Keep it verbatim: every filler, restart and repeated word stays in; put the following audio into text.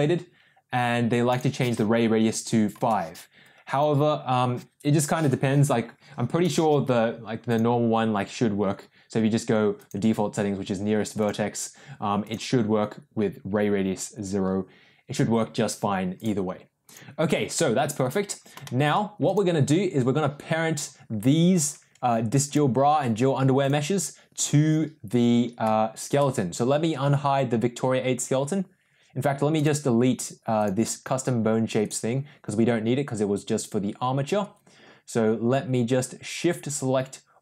and they like to change the ray radius to five. However, um, it just kind of depends. Like, I'm pretty sure the like the normal one like should work. So if you just go the default settings, which is nearest vertex, um, it should work with ray radius zero. It should work just fine either way. Okay, so that's perfect. Now, what we're gonna do is we're gonna parent these uh, Disc-Jill bra and Jill underwear meshes to the uh, skeleton. So let me unhide the Victoria eight skeleton. In fact, let me just delete uh, this custom bone shapes thing because we don't need it because it was just for the armature. So let me just shift select